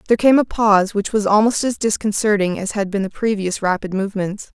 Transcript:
There came a pause which was almost as disconcerting as had been the previous rapid movements.